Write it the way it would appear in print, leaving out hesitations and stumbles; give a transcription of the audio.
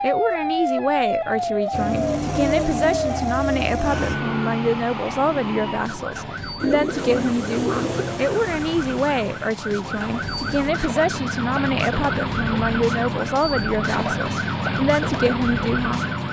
It were an easy way," Archie rejoined, "to get in possession to nominate a puppet from among the nobles already your vassals, and then to get him duty. It were an easy way," Archie rejoined, "to get in possession to nominate a puppet from among the nobles already your vassals, and then to get him duty.